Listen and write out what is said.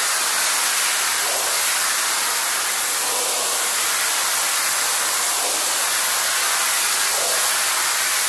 (no speech)